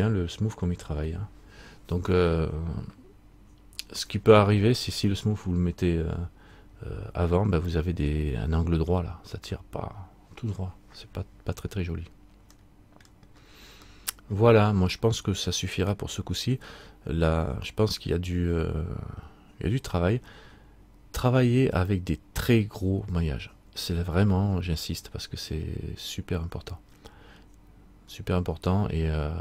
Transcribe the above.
Le smooth comme il travaille. Hein. Donc, ce qui peut arriver, si le smooth vous le mettez avant, ben, vous avez un angle droit là, ça tire pas tout droit, c'est pas très joli. Voilà, moi je pense que ça suffira pour ce coup-ci. Là, je pense qu'il y a du travail. Travailler avec des très gros maillages, c'est vraiment, j'insiste parce que c'est super important. Super important et